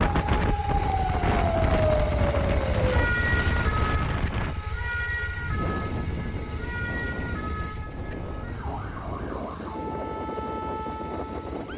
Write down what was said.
(no speech)